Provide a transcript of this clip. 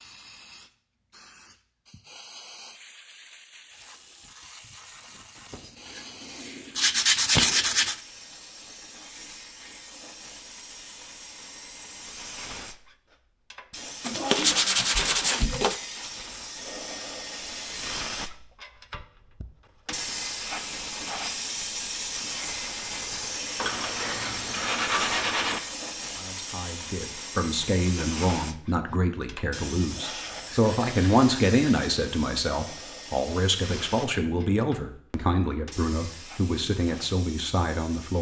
From Skane and Rom not greatly care to lose. So if I can once get in, I said to myself, all risk of expulsion will be over. Kindly at Bruno, who was sitting at Sylvie's side on the floor.